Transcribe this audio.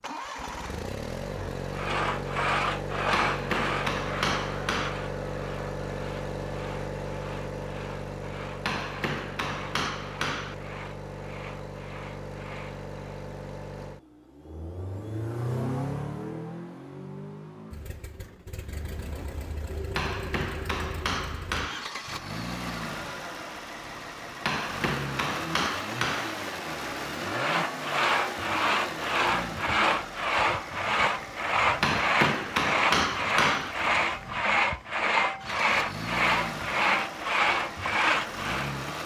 (no speech)